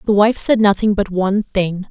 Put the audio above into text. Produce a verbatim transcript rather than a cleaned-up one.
The wife said nothing but one thing.